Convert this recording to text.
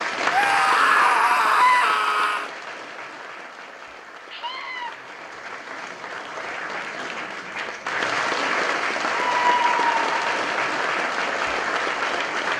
(no speech)